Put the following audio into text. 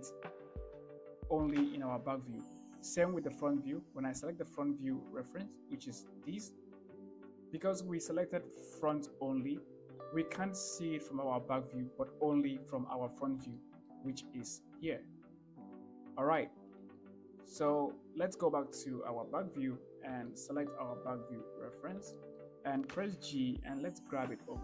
only in our back view. Same with the front view. When I select the front view reference, which is this, because we selected front only, we can't see it from our back view, but only from our front view, which is here. All right, so let's go back to our back view and select our back view reference and press G, and let's grab it over